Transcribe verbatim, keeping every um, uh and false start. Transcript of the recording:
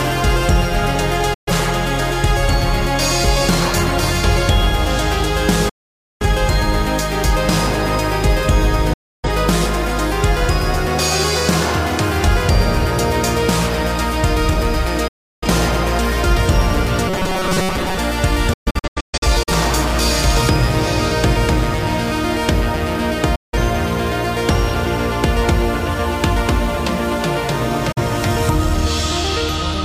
(no speech)